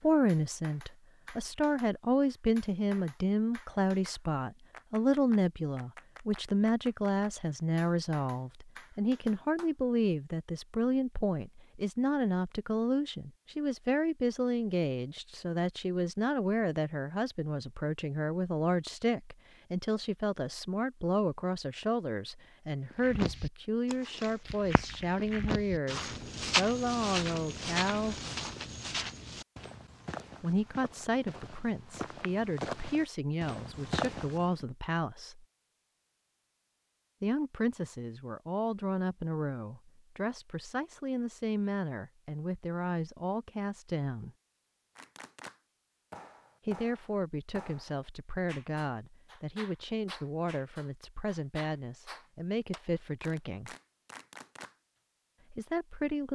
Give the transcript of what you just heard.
Poor innocent. A star had always been to him a dim, cloudy spot, a little nebula, which the magic glass has now resolved, and he can hardly believe that this brilliant point is not an optical illusion. She was very busily engaged, so that she was not aware that her husband was approaching her with a large stick, until she felt a smart blow across her shoulders, and heard his peculiar sharp voice shouting in her ears, "So long, old cow!" When he caught sight of the prince, he uttered piercing yells which shook the walls of the palace. The young princesses were all drawn up in a row, dressed precisely in the same manner, and with their eyes all cast down. He therefore betook himself to prayer to God, that he would change the water from its present badness, and make it fit for drinking. "Is that pretty